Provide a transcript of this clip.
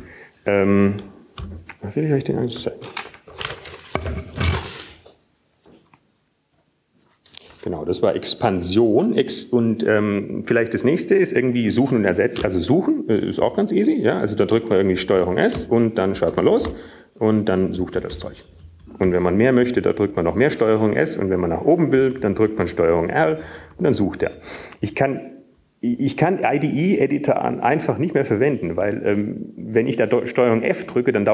Was will ich euch denn eigentlich zeigen? Genau, das war Expansion. Und vielleicht das nächste ist irgendwie Suchen und Ersetzen. Also Suchen ist auch ganz easy. Ja? Also da drückt man irgendwie STRG S und dann schaut man los und dann sucht er das Zeug. Und wenn man mehr möchte, da drückt man noch mehr STRG S und wenn man nach oben will, dann drückt man STRG R und dann sucht er. Ich kann IDE-Editor einfach nicht mehr verwenden, weil wenn ich da STRG F drücke, dann dauert